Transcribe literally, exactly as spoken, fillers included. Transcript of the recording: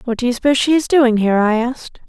"What do you suppose she is doing here?" I asked.